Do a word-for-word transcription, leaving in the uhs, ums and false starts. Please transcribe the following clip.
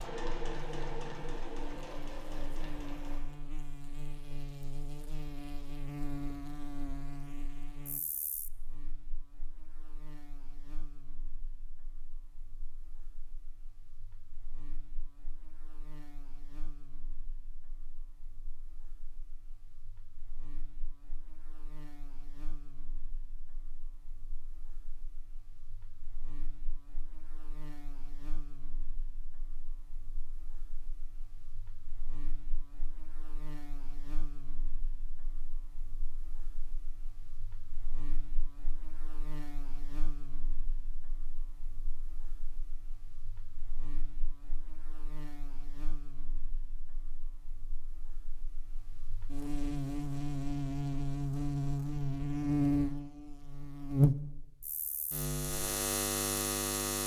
(no speech)